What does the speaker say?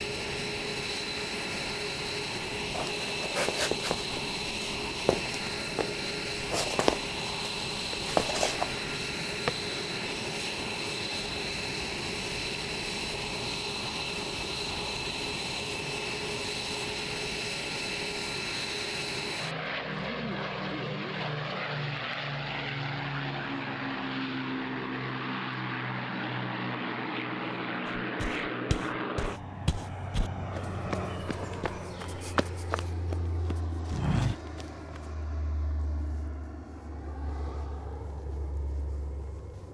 (no speech)